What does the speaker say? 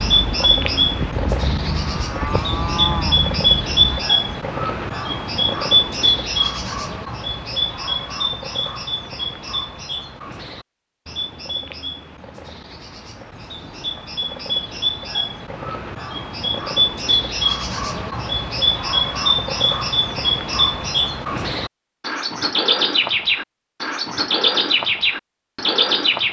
(no speech)